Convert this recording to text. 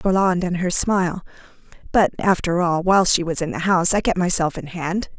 Roland and her smile. But after all, while she was in the house, I kept myself in hand.